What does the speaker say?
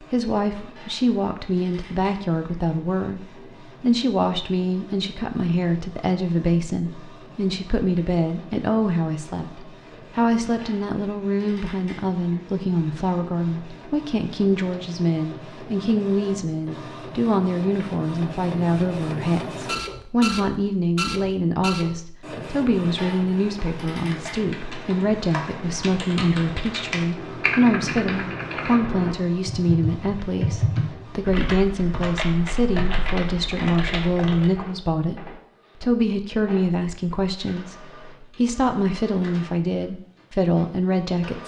His wife, she walked me into the backyard without a word. Then she washed me, and she cut my hair to the edge of the basin, and she put me to bed, and oh, how I slept. How I slept in that little room behind the oven, looking on the flower garden. What can't King George's men and King Louis's men do on their uniforms and fight it out over our heads? One hot evening, late in August, Toby was reading the newspaper on the stoop, and Red Jacket was smoking under a peach tree, and I was fiddling. Cornplanter used to meet him at Epley's, the great dancing place in the city, before District Marshal William Nichols bought it. Toby had cured me of asking questions. He stopped my fiddling if I did fiddle, and Red Jacket